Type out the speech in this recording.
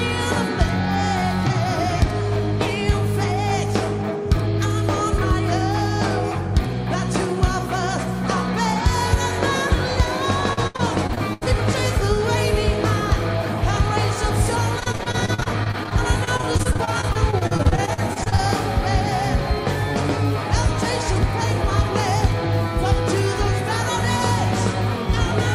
(no speech)